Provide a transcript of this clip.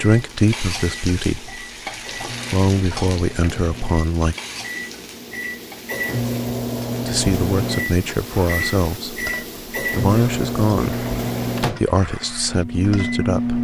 Drink deep of this beauty, long before we enter upon light, to see the works of nature for ourselves. The varnish is gone. The artists have used it up.